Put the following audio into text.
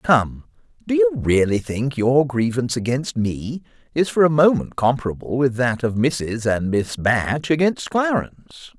Come, do you really think your grievance against me is for a moment comparable with that of Mrs. and Miss Batch against Clarence?"